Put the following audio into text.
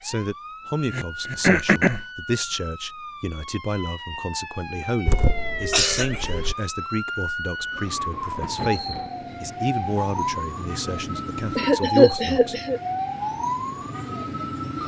so that Homyakov's assertion that this church, united by love and consequently holy, is the same church as the Greek Orthodox priesthood profess faith in, is even more arbitrary than the assertions of the Catholics or the Orthodox.